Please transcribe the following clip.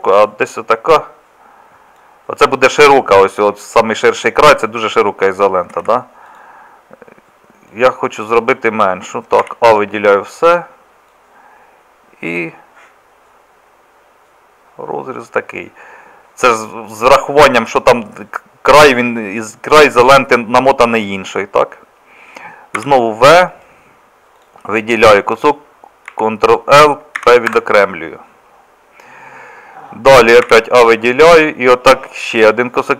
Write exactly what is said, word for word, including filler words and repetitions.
Десь отака. Оце буде широка, ось от самий ширший край, це дуже широка ізолента, да? Я хочу зробити меншу. Так, А виділяю все. І розріз такий. Це з врахуванням, що там край, він, із, край ізоленти намотаний інший, так? Знову В. Виділяю кусок, контрол-Л, П відокремлюю. Далі опять А виділяю і отак ще один кусок